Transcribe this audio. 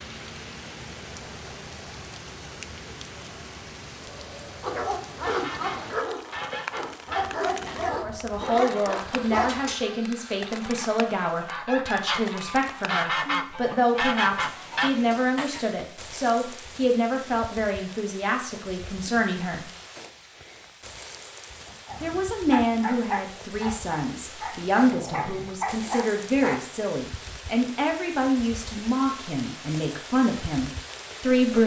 Force of a whole world could never have shaken his faith in Priscilla Gower or touched his respect for her. But though, perhaps, he had never understood it, so he had never felt very enthusiastically concerning her. There was a man who had 3 sons, the youngest of whom was considered very silly, and everybody used to mock him and make fun of him. 3